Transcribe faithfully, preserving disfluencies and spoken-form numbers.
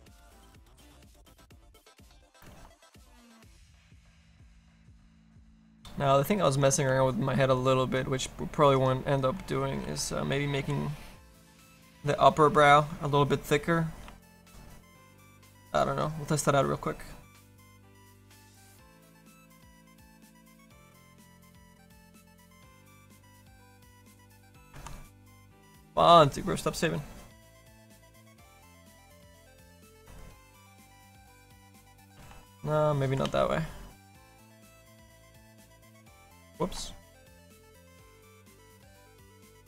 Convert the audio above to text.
Now the thing I was messing around with in my head a little bit, which we probably won't end up doing, is uh, maybe making the upper brow a little bit thicker. I don't know, we'll test that out real quick. Come on, Tigro, stop saving. No, maybe not that way. Whoops.